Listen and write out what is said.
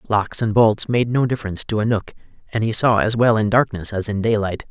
Locks and bolts made no difference to Anouk, and he saw as well in darkness as in daylight.